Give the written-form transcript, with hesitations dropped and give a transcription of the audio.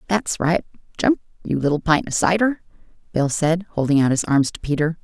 "That's right. Jump, you little pint of cider," Bill said, holding out his arms to Peter.